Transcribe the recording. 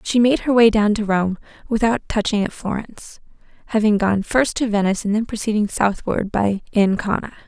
She made her way down to Rome without touching at Florence, having gone first to Venice and then proceeding southward by Ancona.